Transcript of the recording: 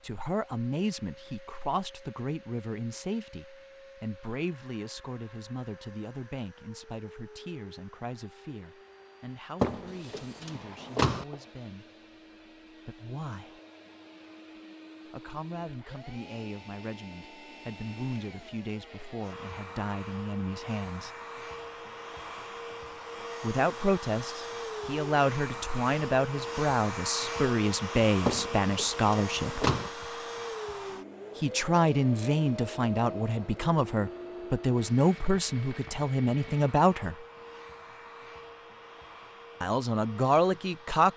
To her amazement, he crossed the great river in safety and bravely escorted his mother to the other bank in spite of her tears and cries of fear. And how free from evil she had always been. But why? A comrade in Company A of my regiment had been wounded a few days before and had died in the enemy's hands. Without protest, he allowed her to twine about his brow the spurious bay of Spanish scholarship. He tried in vain to find out what had become of her, but there was no person who could tell him anything about her. Miles on a garlicky,